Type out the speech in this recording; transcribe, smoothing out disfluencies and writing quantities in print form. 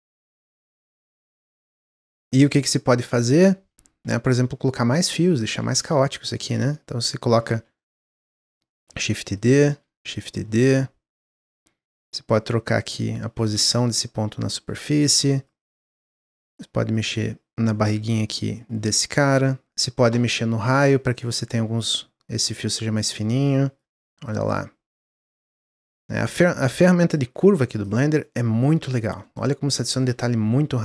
E o que se pode fazer? Né? Por exemplo, colocar mais fios, deixar mais caótico isso aqui, né? Então você coloca Shift D, Shift D. Você pode trocar aqui a posição desse ponto na superfície. Você pode mexer na barriguinha aqui desse cara. Você pode mexer no raio para que você tenha esse fio seja mais fininho. Olha lá. A ferramenta de curva aqui do Blender é muito legal. Olha como você adiciona um detalhe muito rápido.